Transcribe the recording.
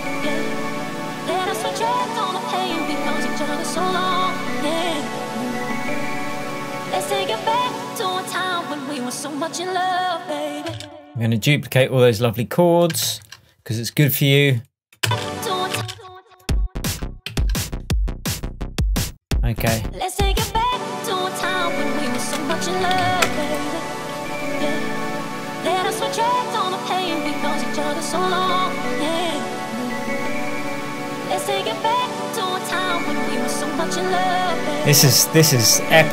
Let us project all the pain we've known each other so long. Let's take it back to a time when we were so much in love, baby. I'm going to duplicate all those lovely chords because it's good for you. Okay. Let's take it back to a time when we were so much in love, baby. Let us project all the pain we've known each other so long. Let's take it back to a time when we were so much in love, baby. This is epic.